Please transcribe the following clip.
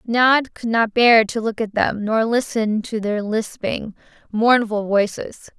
Nod could not bear to look at them, nor listen to their lisping, mournful voices.